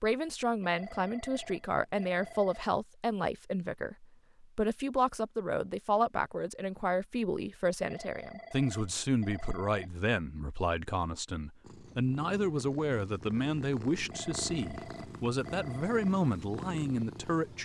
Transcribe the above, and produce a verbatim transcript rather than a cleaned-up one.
Brave and strong men climb into a streetcar, and they are full of health and life and vigor. But a few blocks up the road, they fall out backwards and inquire feebly for a sanitarium. Things would soon be put right then, replied Coniston, and neither was aware that the man they wished to see was at that very moment lying in the turret